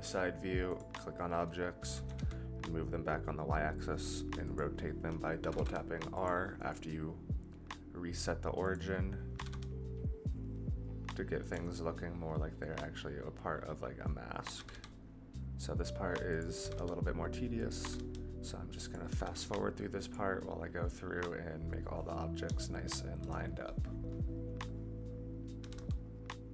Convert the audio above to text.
side view, click on objects, move them back on the y-axis, and rotate them by double tapping R after you reset the origin to get things looking more like they're actually a part of like a mask. So this part is a little bit more tedious, so I'm just gonna fast forward through this part while I go through and make all the objects nice and lined up.